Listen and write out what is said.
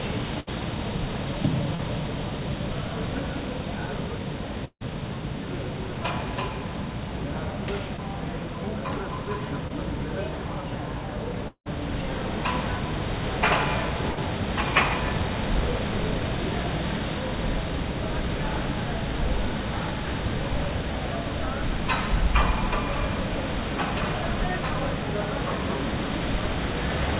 (no speech)